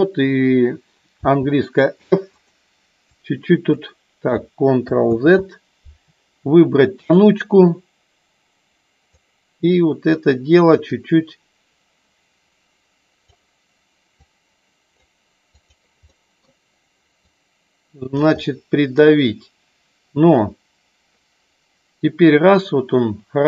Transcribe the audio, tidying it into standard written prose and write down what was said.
Вот и английская F. Чуть-чуть тут так, Ctrl-Z. Выбрать тянучку. И вот это дело чуть-чуть значит придавить. Но теперь раз вот он